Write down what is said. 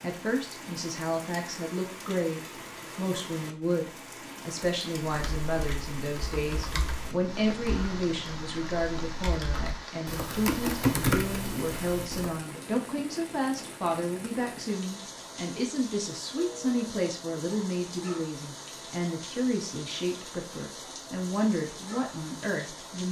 At first, Mrs. Halifax had looked grave. Most women would, especially wives and mothers in those days, when every innovation was regarded with horror and improvement and ruin were held synonymous. "Don't clean so fast, father will be back soon. And isn't this a sweet sunny place for a little maid to be lazy?" and the curiously shaped brickwork, and wondered what on earth